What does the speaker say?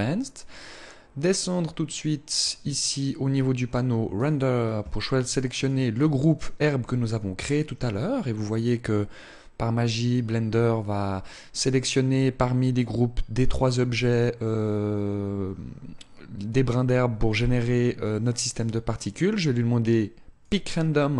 Descendre tout de suite ici au niveau du panneau Render pour sélectionner le groupe herbe que nous avons créé tout à l'heure. Et vous voyez que par magie, Blender va sélectionner parmi les groupes des 3 objets des brins d'herbe pour générer notre système de particules. Je vais lui demander Pick Random